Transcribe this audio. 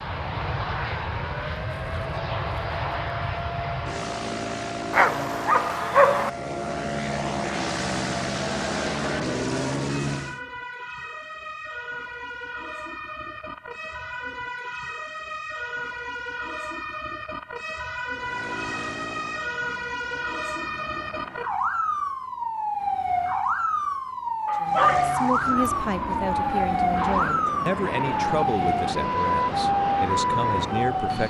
Smoking his pipe without appearing to enjoy it. Never any trouble with this apparatus. It has come as near perfection